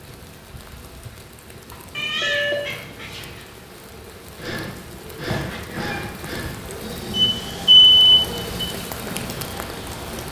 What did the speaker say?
(no speech)